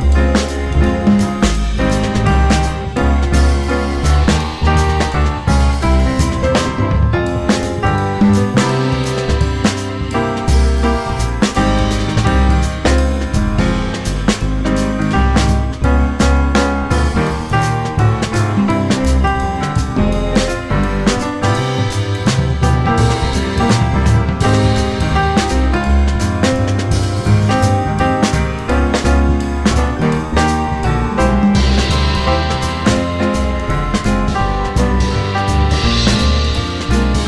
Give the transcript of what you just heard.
(no speech)